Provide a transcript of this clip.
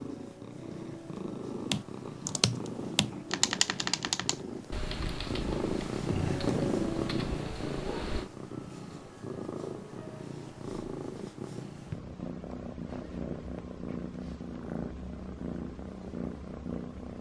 (no speech)